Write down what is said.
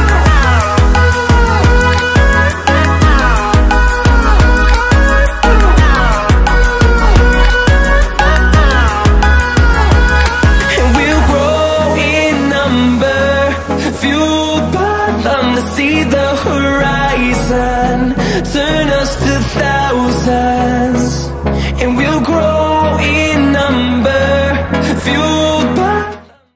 See the horizon, turn us to thousands, and we'll grow in number, fueled by